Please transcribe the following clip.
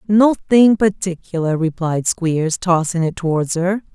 "Nothing particular," replied Squeers, tossing it towards her.